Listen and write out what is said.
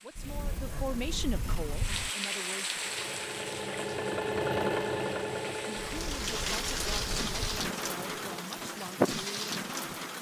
What's more, the formation of coal, in other words,